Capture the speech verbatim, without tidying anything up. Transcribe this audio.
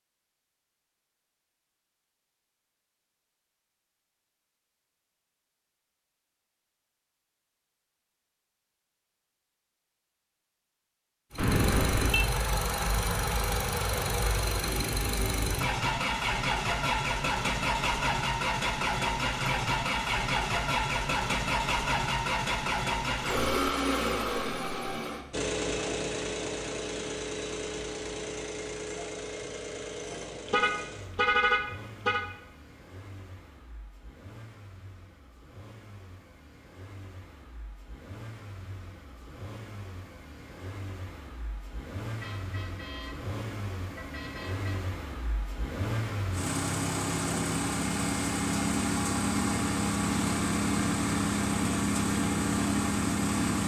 (no speech)